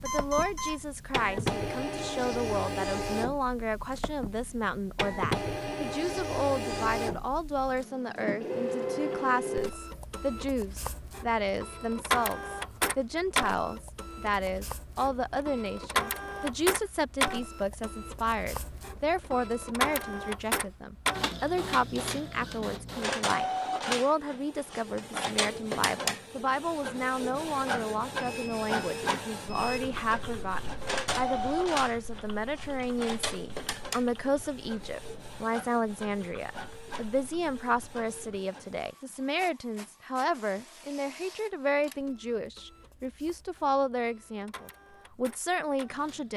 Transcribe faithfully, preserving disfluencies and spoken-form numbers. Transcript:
But the Lord Jesus Christ had come to show the world that it was no longer a question of this mountain or that. The Jews of old divided all dwellers on the earth into two classes. The Jews, that is, themselves. The Gentiles, that is, all the other nations. The Jews accepted these books as inspired. Therefore, the Samaritans rejected them. Other copies soon afterwards came to light. The world had rediscovered the Samaritan Bible. The Bible was now no longer locked up in a language which was already half forgotten. By the blue waters of the Mediterranean Sea, on the coast of Egypt, lies Alexandria, the busy and prosperous city of today. The Samaritans, however, in their hatred of everything Jewish, refused to follow their example, would certainly contradict